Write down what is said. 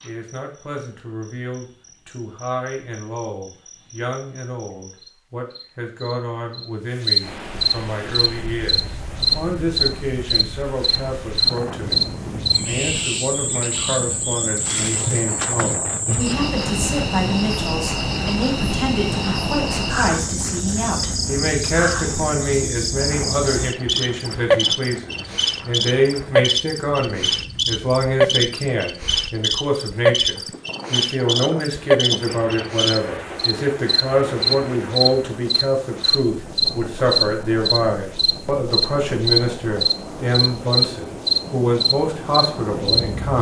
It is not pleasant to reveal to high and low, young and old, what has gone on within me from my early years. On this occasion, several Catholics wrote to me. I answered one of my correspondents in the same tone. We happened to sit by the Mitchells, and they pretended to be quite surprised to see me out. He may cast upon me as many other imputations as he pleases, and they may stick on me as long as they can in the course of nature. We feel no misgivings about it whatever, as if the cause of what we hold to be Catholic truth would suffer thereby. The Prussian minister M. Bunsen, who was most hospitable and kind,